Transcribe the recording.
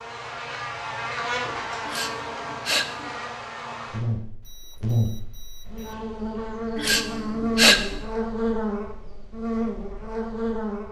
(no speech)